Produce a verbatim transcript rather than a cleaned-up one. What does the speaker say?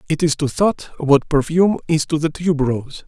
It is to thought what perfume is to the tuberose.